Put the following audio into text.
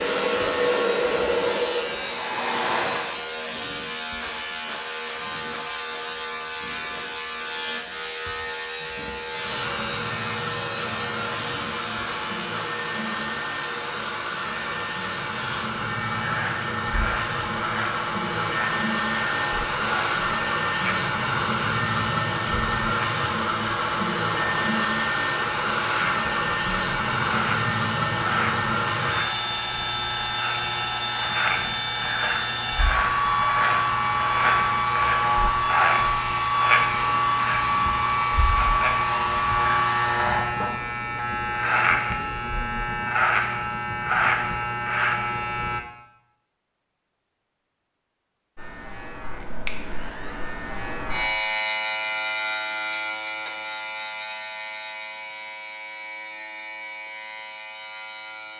(no speech)